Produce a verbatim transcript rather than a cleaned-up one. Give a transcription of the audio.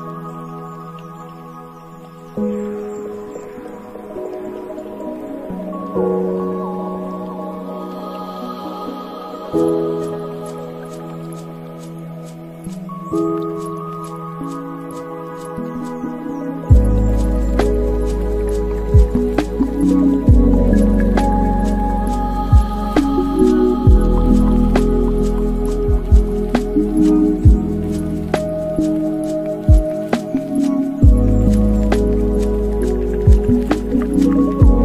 (no speech)